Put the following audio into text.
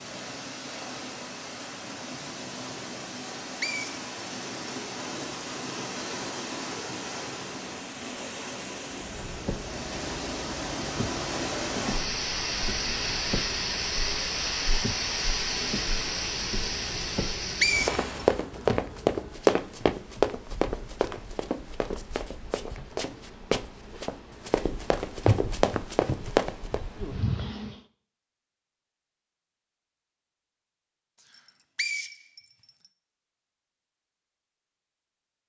(no speech)